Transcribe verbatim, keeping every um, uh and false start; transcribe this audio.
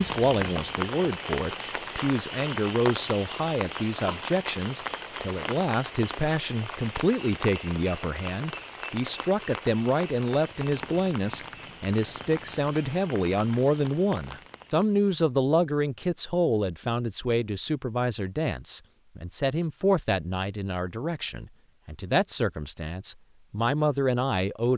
Squalling was the word for it. Pugh's anger rose so high at these objections, till at last, his passion completely taking the upper hand, he struck at them right and left in his blindness, and his stick sounded heavily on more than one. Some news of the lugger in Kit's Hole had found its way to Supervisor Dance, and set him forth that night in our direction, and to that circumstance my mother and I owed